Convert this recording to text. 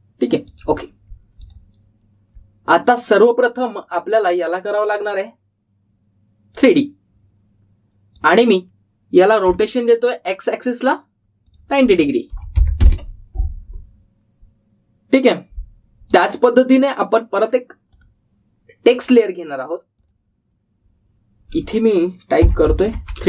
ठीक आहे, ओके. आता सर्वप्रथम आपल्याला याला करावं लागणार आहे 3D आणि मी याला रोटेशन देतोय एक्स ऍक्सिसला 90 डिग्री. ठीक आहे. त्याच पद्धतीने आपण परत एक टेक्स्ट लेअर घेणार आहोत. इथे मी टाइप करतोय